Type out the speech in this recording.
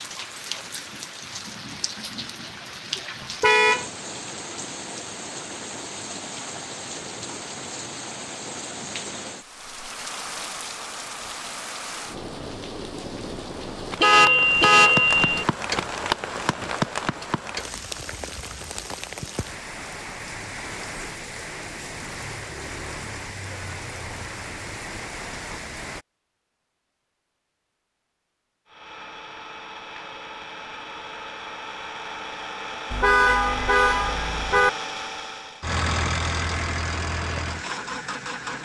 (no speech)